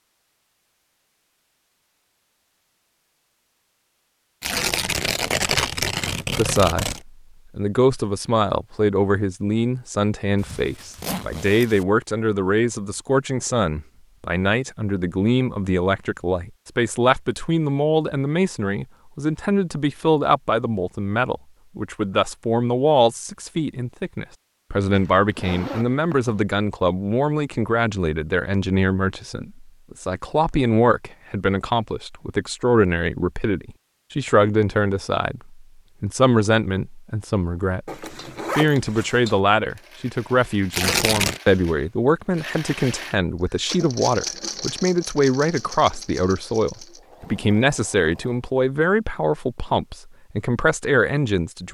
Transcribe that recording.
The sigh, and the ghost of a smile played over his lean, sun-tanned face. By day they worked under the rays of the scorching sun, by night under the gleam of the electric light. Space left between the mold and the masonry was intended to be filled up by the molten metal, which would thus form the walls 6 feet in thickness. President Barbicane and the members of the gun club warmly congratulated their engineer Murchison. The cyclopean work had been accomplished with extraordinary rapidity. She shrugged and turned aside, in some resentment and some regret. Fearing to betray the latter, she took refuge in the former. February, the workmen had to contend with a sheet of water, which made its way right across the outer soil. It became necessary to employ very powerful pumps and compressed air engines to